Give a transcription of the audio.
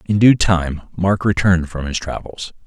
In due time, Mark returned from his travels.